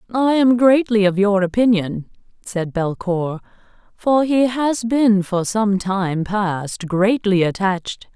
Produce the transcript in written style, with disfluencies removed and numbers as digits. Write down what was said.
"I am greatly of your opinion," said Belcour, "for he has been for some time past greatly attached